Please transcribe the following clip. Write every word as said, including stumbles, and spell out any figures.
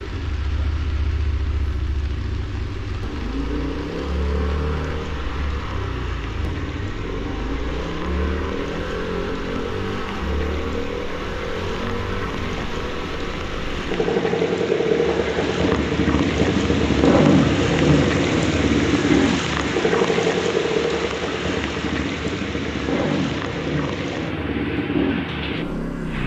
(no speech)